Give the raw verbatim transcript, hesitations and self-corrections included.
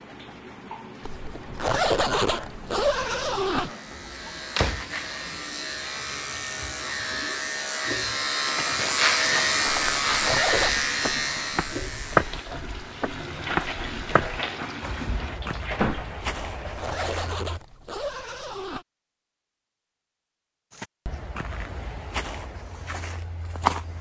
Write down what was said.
(no speech)